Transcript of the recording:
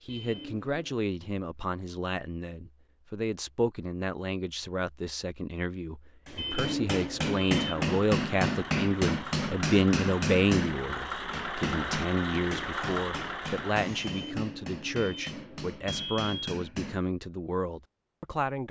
He had congratulated him upon his Latin then, for they had spoken in that language throughout this second interview, and Percy had explained how Royal Catholic England had been in obeying the order, given 10 years before, that Latin should become to the Church what Esperanto was becoming to the world. Cladding